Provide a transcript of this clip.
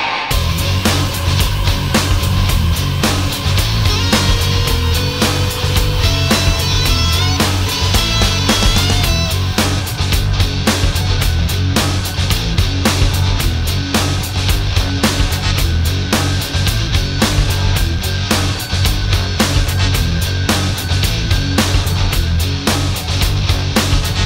(no speech)